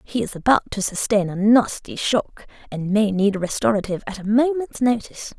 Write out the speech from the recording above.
He is about to sustain a nasty shock and may need restorative at a moment's notice.